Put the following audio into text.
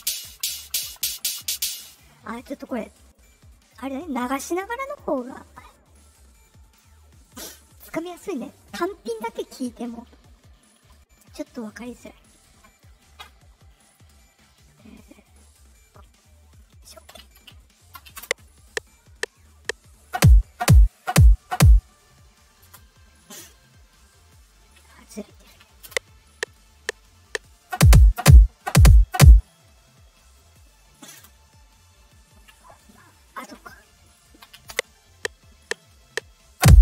ちょっとこれ、あれだね、流しながらの方が、つかみやすいね。単品だけ聞いても、ちょっとわかりづらい。